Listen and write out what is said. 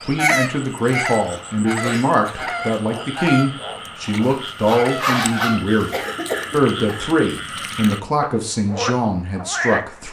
Queen entered the great hall, and it was remarked that, like the king, she looked dull and even weary. Third at 3, and the clock of St. Jean had struck